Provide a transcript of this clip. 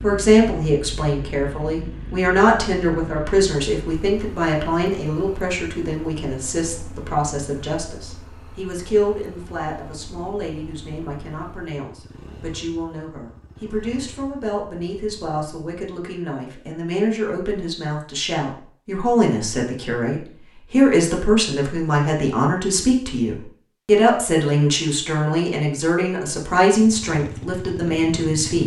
For example, he explained carefully, we are not tender with our prisoners if we think that by applying a little pressure to them we can assist the process of justice. He was killed in the flat of a small lady whose name I cannot pronounce, but you will know her. He produced from a belt beneath his blouse a wicked-looking knife, and the manager opened his mouth to shout. Your Holiness, said the curate, here is the person of whom I had the honor to speak to you. Get up, said Ling Chu sternly, and exerting a surprising strength, lifted the man to his feet.